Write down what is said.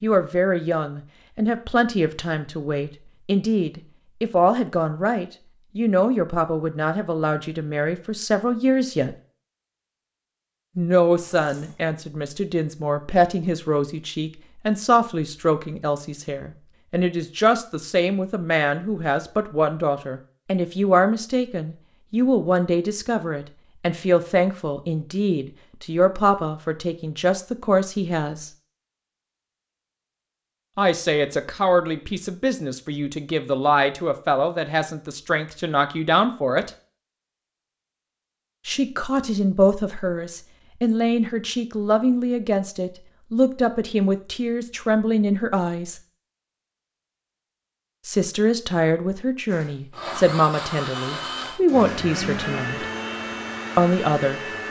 You are very young, and have plenty of time to wait. Indeed, if all had gone right, you know your papa would not have allowed you to marry for several years yet." "No, son," answered Mr. Dinsmore, patting his rosy cheek, and softly stroking Elsie's hair, "and it is just the same with a man who has but one daughter." "And if you are mistaken, you will one day discover it, and feel thankful, indeed, to your papa for taking just the course he has." "I say it's a cowardly piece of business for you to give the lie to a fellow that hasn't the strength to knock you down for it." She caught it in both of hers, and laying her cheek lovingly against it, looked up at him with tears trembling in her eyes. "Sister is tired with her journey," said Mamma tenderly. "We won't tease her tonight." On the other,